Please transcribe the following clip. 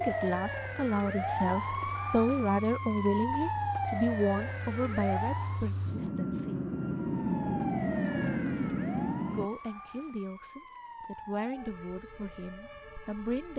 at last allowed himself, though rather unwillingly, to be won over by Red's persistency. "Go and kill the oxen that were in the wood for him, and bring